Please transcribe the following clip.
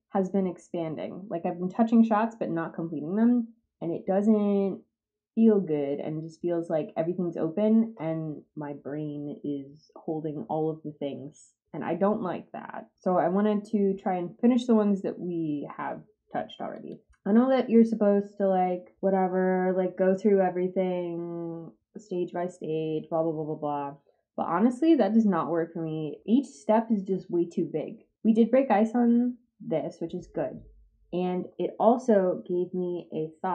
has been expanding. Like I've been touching shots but not completing them, and it doesn't feel good, and it just feels like everything's open and my brain is holding all of the things, and I don't like that. So I wanted to try and finish the ones that we have touched already. I know that you're supposed to like whatever, like go through everything stage by stage, blah blah blah blah blah, but honestly that does not work for me. Each step is just way too big. We did break ice on this, which is good, and it also gave me a thought